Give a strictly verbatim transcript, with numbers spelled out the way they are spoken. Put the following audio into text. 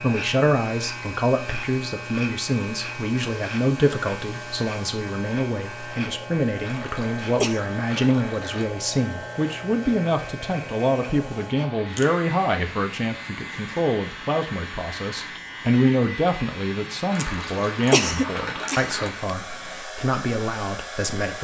When we shut our eyes and call up pictures of familiar scenes, we usually have no difficulty, so long as we remain awake, in discriminating between what we are imagining and what is really seen. Which would be enough to tempt a lot of people to gamble very high for a chance to get control of the plasmoid process, and we know definitely that some people are gambling for it. Right so far cannot be allowed as metaphysics.